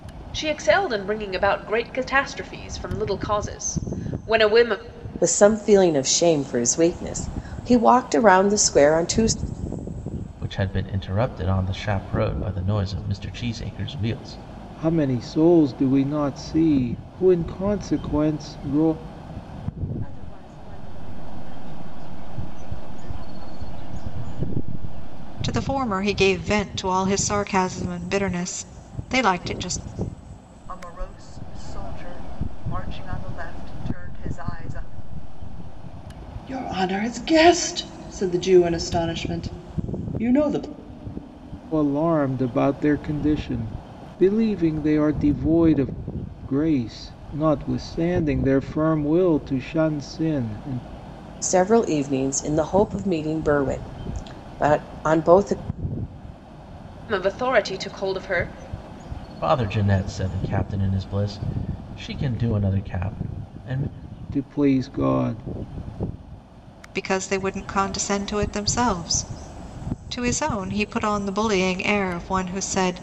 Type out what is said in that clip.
She excelled in bringing about great catastrophes from little causes. When a whim of... With some feeling of shame for his weakness, he walked around the square on Tuesday, which had been interrupted on the Shap road by the noise of Mr. Cheesacre's wheels. How many souls do we not see, who in consequence grow... To the former he gave vent to all his sarcasm and bitterness. They liked it just... A morose soldier, marching on the left, turned his eyes up. Your Honor has guessed, said the Jew in astonishment. You know the... Alarmed about their condition, believing they are devoid of grace, notwithstanding their firm will to shun sin. Several evenings in the hope of meeting Berwin, but on both of authority took hold of her. Father Jeanette, said the captain in his bliss, she can do another cap, and to please God. Because they wouldn't condescend to it themselves. To his own he put on the bullying air of one who said,